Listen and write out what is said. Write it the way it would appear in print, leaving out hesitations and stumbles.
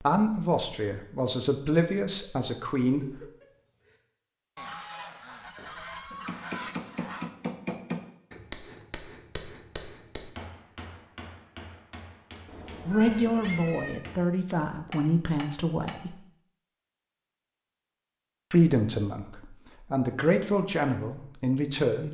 Anne of Austria was as oblivious as a queen. Regular boy at 35 when he passed away. Freedom to Monk, and the grateful general, in return,